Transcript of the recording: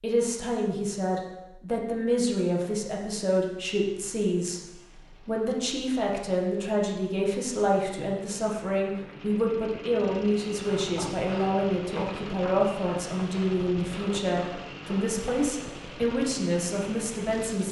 It is time, he said, that the misery of this episode should cease. When the chief actor in the tragedy gave his life to end the suffering, we would but ill meet his wishes by allowing it to occupy our thoughts on duty in the future. From this place, a witness of Mr. Benson's